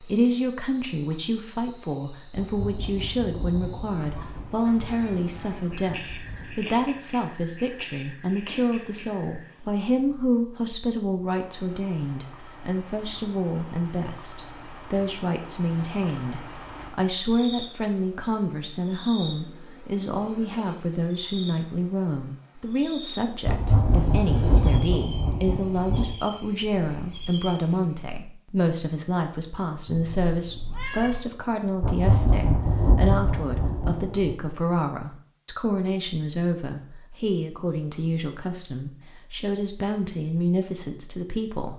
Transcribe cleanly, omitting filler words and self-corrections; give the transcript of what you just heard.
It is your country which you fight for, and for which you should, when required, voluntarily suffer death. For that itself is victory, and the cure of the soul, by him who hospitable rights ordained, and first of all and best, those rights maintained. I swear that friendly converse and a home is all we have for those who nightly roam. The real subject, if any there be, is the loves of Ruggiero and Bradamante. Most of his life was passed in the service first of Cardinal d'Este, and afterward of the Duke of Ferrara. His coronation was over. He, according to usual custom, showed his bounty and munificence to the people,